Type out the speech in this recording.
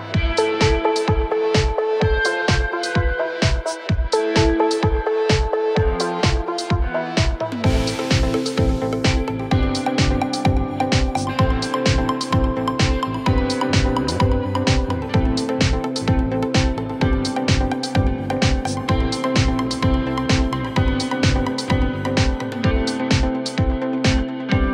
(no speech)